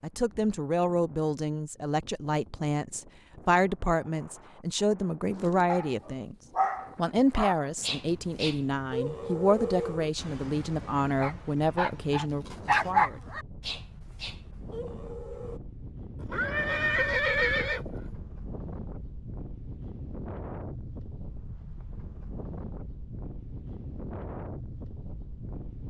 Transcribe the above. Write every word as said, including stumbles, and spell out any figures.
I took them to railroad buildings, electric light plants, fire departments, and showed them a great variety of things. While in Paris in eighteen eighty-nine, he wore the decoration of the Legion of Honor whenever occasion required.